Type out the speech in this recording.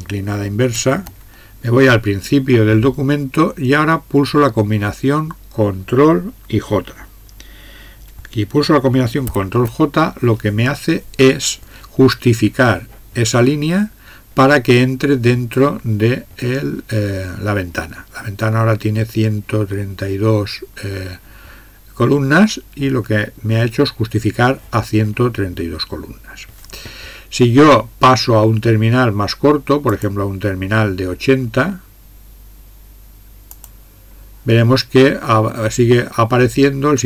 inclinada inversa, me voy al principio del documento y ahora pulso la combinación Control y J. Y pulso la combinación Control J, lo que me hace es justificar esa línea para que entre dentro de la ventana. La ventana ahora tiene 132 columnas y lo que me ha hecho es justificar a 132 columnas. Si yo paso a un terminal más corto, por ejemplo a un terminal de 80, veremos que sigue apareciendo el